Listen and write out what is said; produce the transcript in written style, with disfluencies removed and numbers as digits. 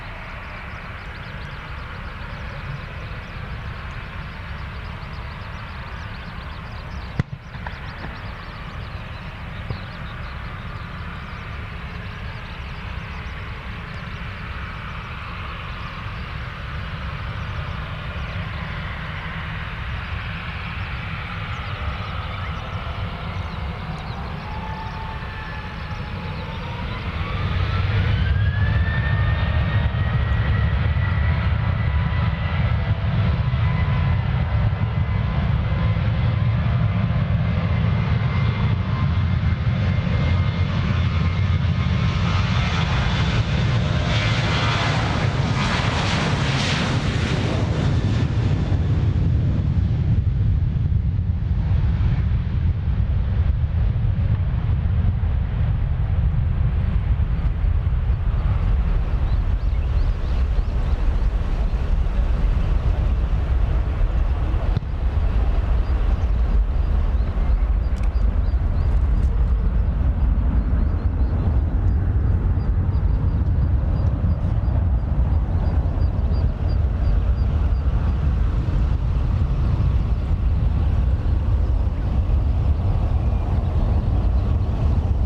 (no speech)